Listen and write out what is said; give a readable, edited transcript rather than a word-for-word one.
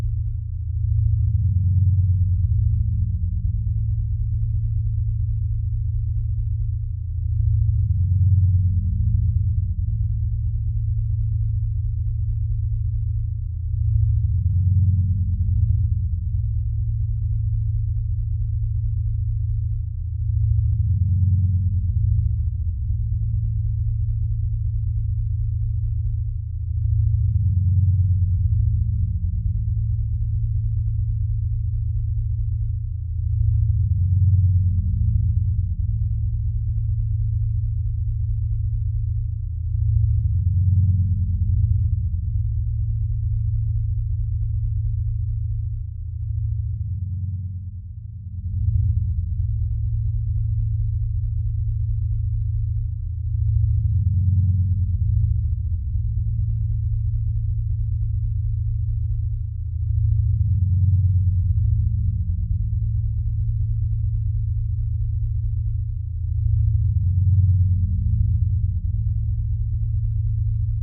(no speech)